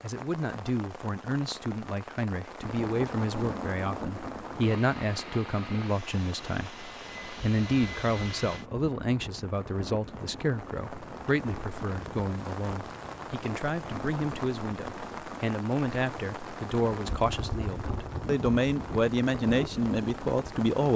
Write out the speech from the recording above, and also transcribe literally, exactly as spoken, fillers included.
as it would not do for an earnest student like Heinrich to be away from his work very often. He had not asked to accompany Lottchen this time, and indeed Karl himself, a little anxious about the result of the scarecrow, greatly preferred going alone. He contrived to bring him to his window, and a moment after the door was cautiously opened. A domain where the imagination may be thought to be always